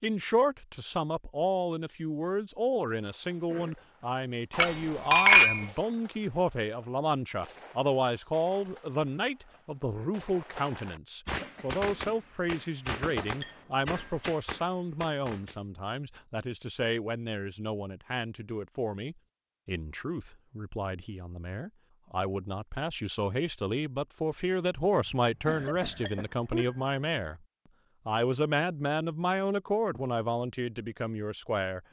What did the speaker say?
In short, to sum up all in a few words, or in a single one, I may tell you I am Don Quixote of La Mancha, otherwise called the Knight of the Rueful Countenance. For though self-praise is degrading, I must perforce sound my own sometimes, that is to say, when there is no one at hand to do it for me." "In truth," replied he on the mare, "I would not pass you so hastily, but for fear that horse might turn restive in the company of my mare. I was a madman of my own accord when I volunteered to become your squire,